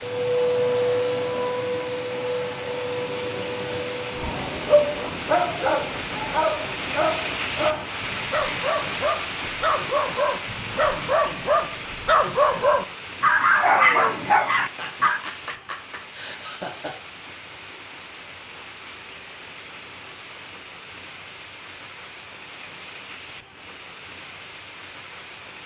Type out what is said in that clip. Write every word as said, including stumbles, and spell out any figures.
(no speech)